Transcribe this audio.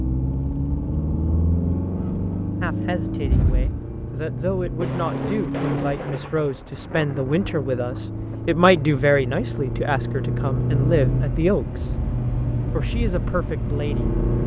half-hesitating way, that though it would not do to invite Miss Rose to spend the winter with us, it might do very nicely to ask her to come and live at the Oaks, for she is a perfect lady,